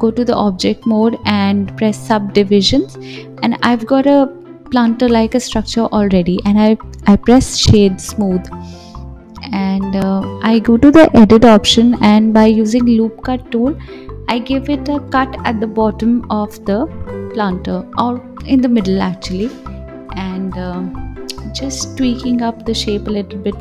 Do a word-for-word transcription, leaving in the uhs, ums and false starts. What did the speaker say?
go to the object mode and press subdivisions, and I've got a planter like a structure already, and I, I press shade smooth, and uh, I go to the edit option, and by using loop cut tool I give it a cut at the bottom of the planter, or in the middle actually, and uh, just tweaking up the shape a little bit